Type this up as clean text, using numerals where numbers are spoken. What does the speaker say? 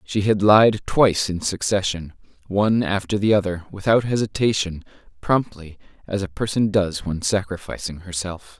She had lied twice in succession, one after the other, without hesitation, promptly, as a person does when sacrificing herself.